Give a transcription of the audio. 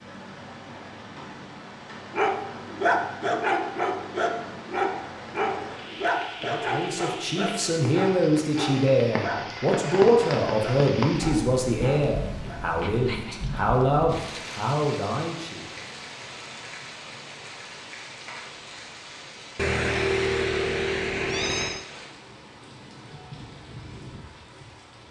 Chiefs and heroes did she bear? What daughter of her beauties was the heir? How lived, how loved, how died she?